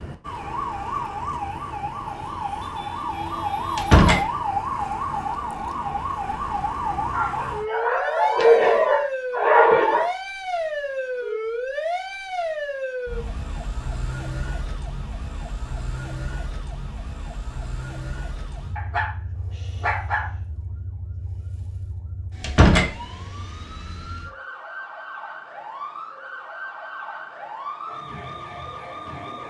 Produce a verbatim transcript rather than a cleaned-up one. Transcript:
(no speech)